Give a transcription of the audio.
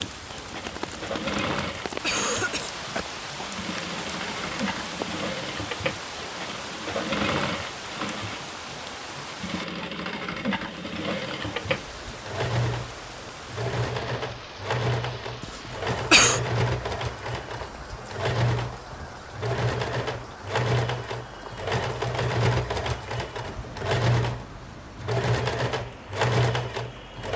(no speech)